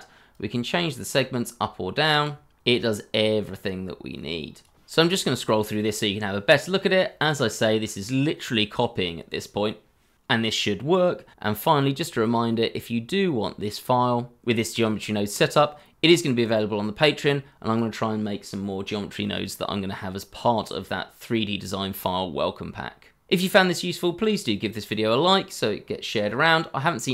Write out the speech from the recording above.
We can change the segments up or down. It does everything that we need. So I'm just going to scroll through this so you can have a better look at it. As I say, this is literally copying at this point, and this should work. And finally, just a reminder, if you do want this file with this geometry node setup, it is going to be available on the Patreon, and I'm going to try and make some more geometry nodes that I'm going to have as part of that 3D design file welcome pack. If you found this useful, please do give this video a like so it gets shared around. I haven't seen